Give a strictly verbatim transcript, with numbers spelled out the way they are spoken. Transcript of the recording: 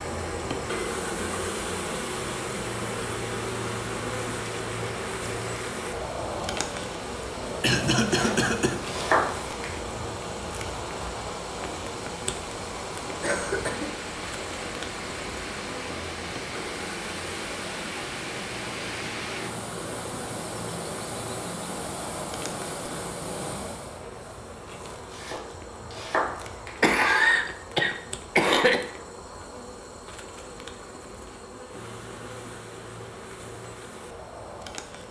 (no speech)